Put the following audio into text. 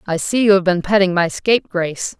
I see you have been petting my scapegrace.